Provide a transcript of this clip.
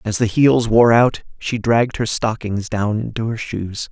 As the heels wore out, she dragged her stockings down into her shoes.